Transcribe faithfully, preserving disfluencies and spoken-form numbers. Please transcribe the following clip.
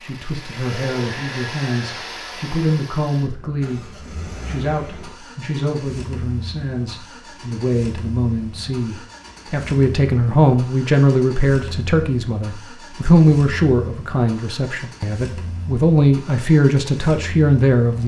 She twisted her hair with eager hands. She put in the comb with glee. She's out, and she's over the glittering sands and away to the moaning sea. After we had taken her home, we generally repaired to Turkey's mother, with whom we were sure of a kind reception. With only, I fear, just a touch here and there of